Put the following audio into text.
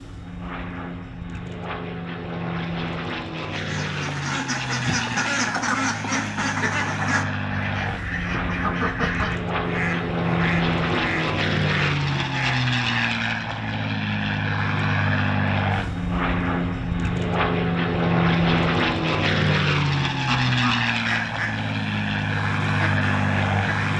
(no speech)